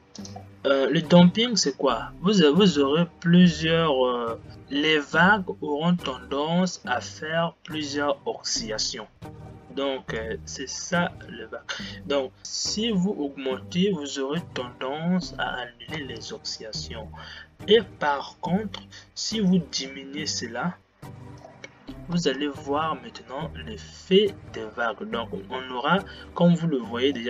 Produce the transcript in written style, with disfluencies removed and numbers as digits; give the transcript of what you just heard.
Le dumping, c'est quoi? Vous aurez plusieurs... les vagues auront tendance à faire plusieurs oscillations. Donc, c'est ça le vague. Donc, si vous augmentez, vous aurez tendance à annuler les oscillations. Et par contre, si vous diminuez cela, vous allez voir maintenant l'effet des vagues. Donc, on aura, comme vous le voyez déjà,